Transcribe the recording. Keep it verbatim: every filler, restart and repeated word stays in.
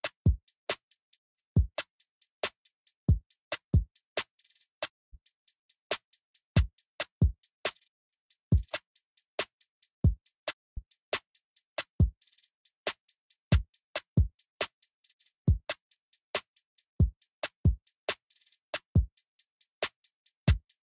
(no speech)